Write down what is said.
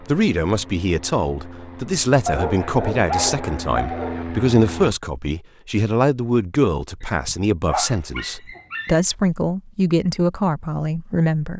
The reader must be here told that this letter had been copied out a second time, because in the first copy she had allowed the word girl to pass in the above sentence. Does sprinkle, you get into a car, Polly, remember.